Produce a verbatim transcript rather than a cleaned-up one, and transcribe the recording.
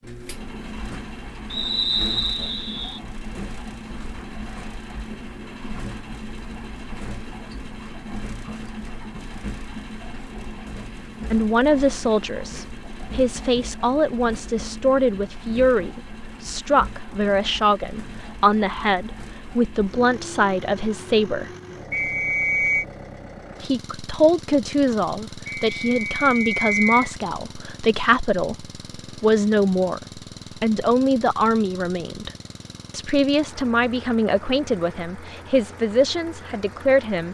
And one of the soldiers, his face all at once distorted with fury, struck Vereshchagin on the head with the blunt side of his saber. He told Kutuzov that he had come because Moscow, the capital, was no more, and only the army remained. Previous to my becoming acquainted with him, his physicians had declared him